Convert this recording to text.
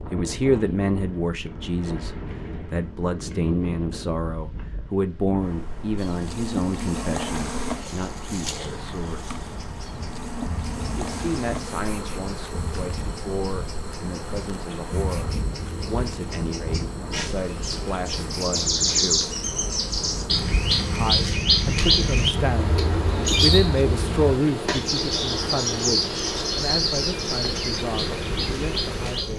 It was here that men had worshipped Jesus, that blood-stained man of sorrow, who had borne, even on his own confession, not peace but a sword. You've seen that science once or twice before, in the presence of the horror, once at any rate, on the sight of a splash of blood on her shoe. I put it on a stand. Within made a straw roof to keep it from the sun and wind, and as by this time it was dark, we left the highway